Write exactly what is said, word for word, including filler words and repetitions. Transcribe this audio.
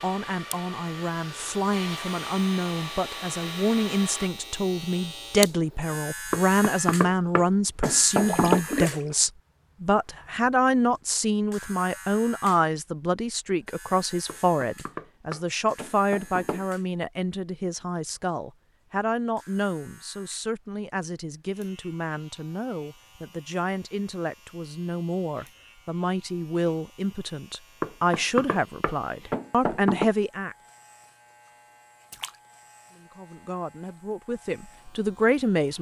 On and on I ran, flying from an unknown, but as a warning instinct told me, deadly peril. Ran as a man runs, pursued by devils. But had I not seen with my own eyes the bloody streak across his forehead, as the shot fired by Karamina entered his high skull, had I not known, so certainly as it is given to man to know, that the giant intellect was no more, the mighty will impotent, I should have replied. Sharp and heavy axe in Covent Garden had brought with him, to the great amazement